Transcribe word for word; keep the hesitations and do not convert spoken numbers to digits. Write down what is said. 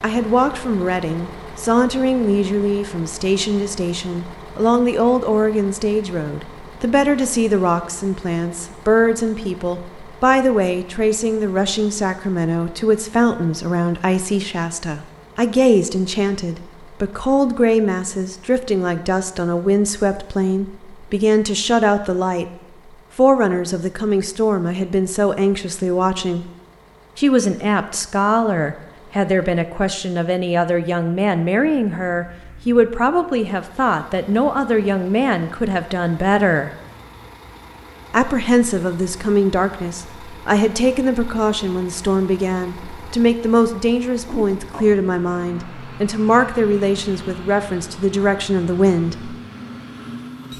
I had walked from Reading, sauntering leisurely from station to station along the old Oregon stage road, the better to see the rocks and plants, birds and people, by the way tracing the rushing Sacramento to its fountains around icy Shasta. I gazed enchanted, but cold gray masses, drifting like dust on a wind-swept plain, began to shut out the light, forerunners of the coming storm I had been so anxiously watching. She was an apt scholar. Had there been a question of any other young man marrying her, he would probably have thought that no other young man could have done better. Apprehensive of this coming darkness, I had taken the precaution when the storm began to make the most dangerous points clear to my mind and to mark their relations with reference to the direction of the wind.